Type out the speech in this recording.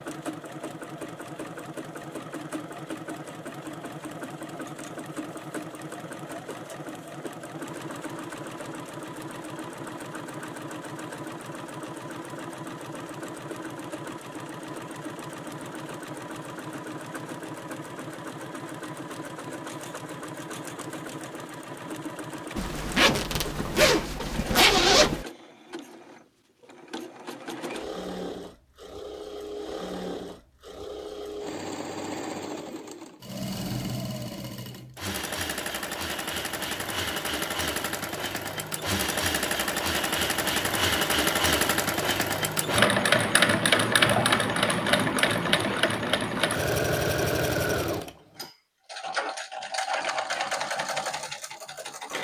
(no speech)